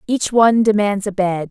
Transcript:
Each one demands a bed.